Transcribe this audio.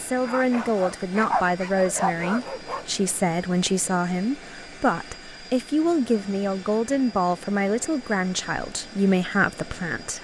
"Silver and gold could not buy the rosemary," she said when she saw him, "but if you will give me your golden ball for my little grandchild, you may have the plant."